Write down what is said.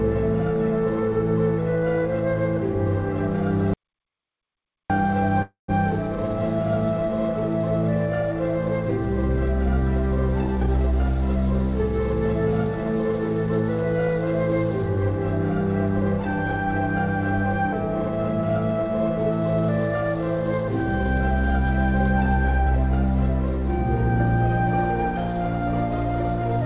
(no speech)